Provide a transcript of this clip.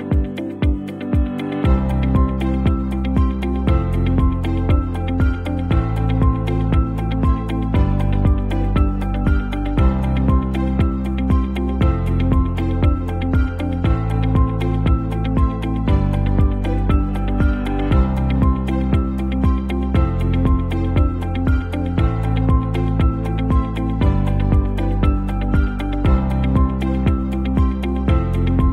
(no speech)